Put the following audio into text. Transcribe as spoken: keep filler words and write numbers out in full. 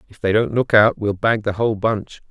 If they don't look out, we'll bag the whole bunch.